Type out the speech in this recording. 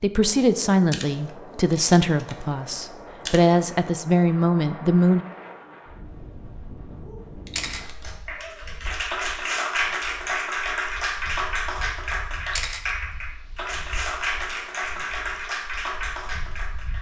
They proceeded silently to the centre of the Place, but as at this very moment the moon